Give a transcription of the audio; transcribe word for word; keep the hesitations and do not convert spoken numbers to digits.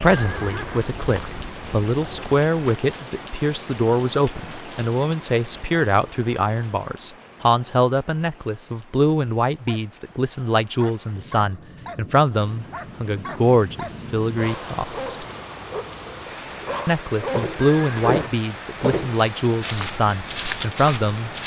Presently, with a click, a little square wicket that pierced the door was opened, and a woman's face peered out through the iron bars. Hans held up a necklace of blue and white beads that glistened like jewels in the sun, and from them hung a gorgeous filigree cross. Necklace of blue and white beads that glistened like jewels in the sun, and from them